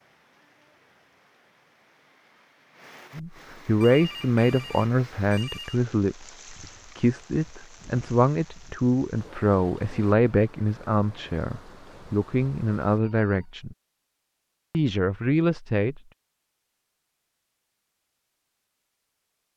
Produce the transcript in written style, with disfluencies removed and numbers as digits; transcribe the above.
He raised the maid of honor's hand to his lips, kissed it, and swung it to and fro as he lay back in his armchair, looking in another direction. Seizure of real estate